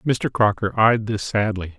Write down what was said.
Mr. Crocker eyed this sadly.